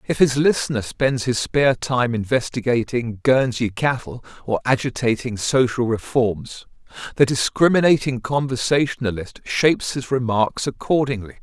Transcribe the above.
If his listener spends his spare time investigating Guernsey cattle or agitating social reforms, the discriminating conversationalist shapes his remarks accordingly.